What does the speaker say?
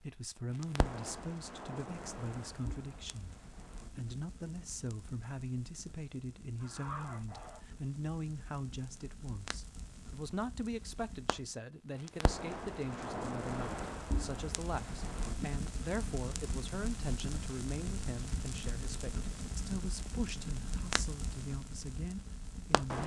It was for a moment disposed to be vexed by this contradiction, and not the less so from having anticipated it in his own mind, and knowing how just it was. It was not to be expected, she said, that he could escape the dangers of another night, such as the last, and therefore it was her intention to remain with him and share his fate. Stovus pushed and hustled to the office again in a